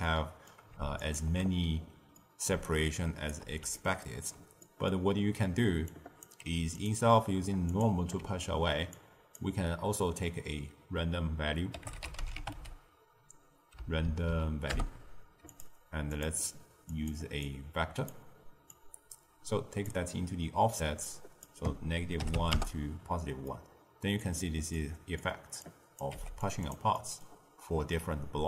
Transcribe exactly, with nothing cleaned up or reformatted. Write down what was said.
have uh, as many separation as expected. But what you can do is, instead of using normal to push away, we can also take a random value, random value, and let's use a vector. So take that into the offsets, so negative one to positive one. Then you can see this is the effect of pushing apart for different blocks.